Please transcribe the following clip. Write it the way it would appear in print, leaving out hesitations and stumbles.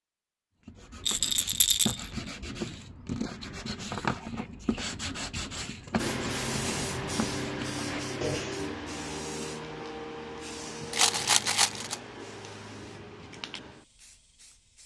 (no speech)